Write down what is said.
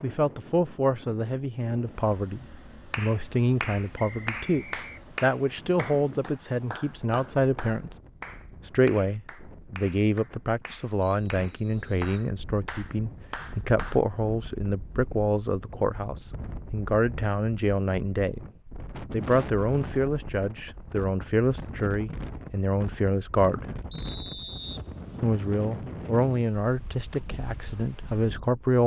We felt the full force of the heavy hand of poverty, the most stinging kind of poverty too, that which still holds up its head and keeps an outside appearance. Straightway they gave up the practice of law and banking and trading and storekeeping, and cut footholes in the brick walls of the courthouse, and guarded town and jail night and day. They brought their own fearless judge, their own fearless jury, and their own fearless guard. It was real, or only an artistic accident of his corporeal